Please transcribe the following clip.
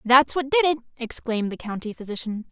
"That's what did it!" exclaimed the county physician.